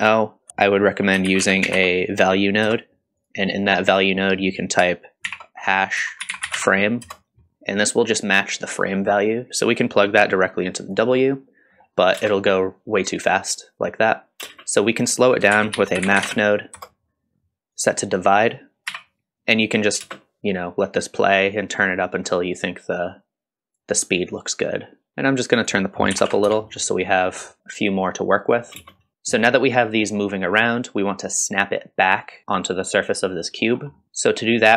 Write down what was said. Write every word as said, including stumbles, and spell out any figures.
O, I would recommend using a value node. And in that value node, you can type hash frame, and this will just match the frame value. So we can plug that directly into the W, but it'll go way too fast like that. So we can slow it down with a math node set to divide, and you can just, you know, let this play and turn it up until you think the, the speed looks good. And I'm just going to turn the points up a little just so we have a few more to work with. So now that we have these moving around, we want to snap it back onto the surface of this cube. So to do that,